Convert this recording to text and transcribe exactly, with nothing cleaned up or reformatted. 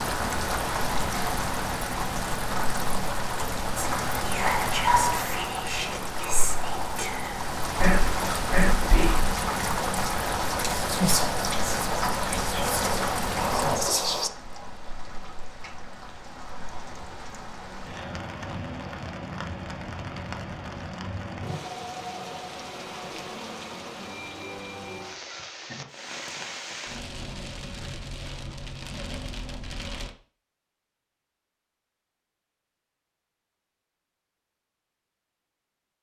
(no speech)